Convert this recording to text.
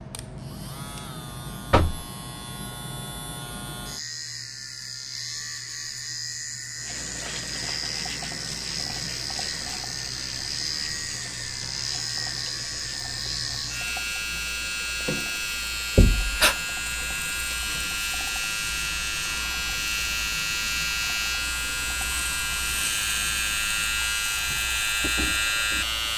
(no speech)